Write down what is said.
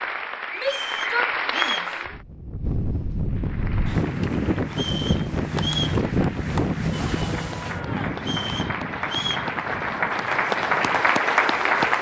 Mr. Penis.